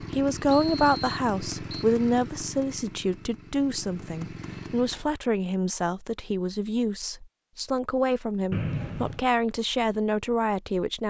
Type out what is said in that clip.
He was going about the house with a nervous solicitude to do something, and was flattering himself that he was of use. Slunk away from him, not caring to share the notoriety which now